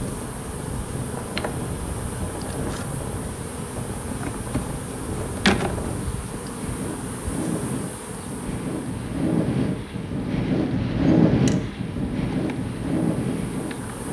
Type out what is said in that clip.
(no speech)